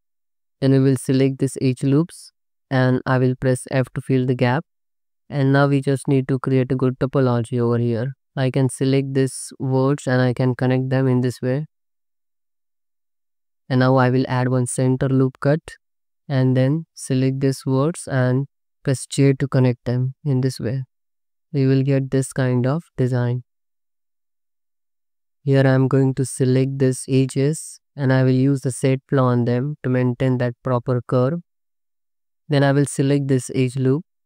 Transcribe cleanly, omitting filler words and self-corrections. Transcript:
Then we will select this each loops and I will press F to fill the gap. And now we just need to create a good topology over here. I can select this words and I can connect them in this way. And now I will add one center loop cut and then select this words and press J to connect them in this way. We will get this kind of design. Here I am going to select this edges and I will use the set flow on them to maintain that proper curve. Then I will select this edge loop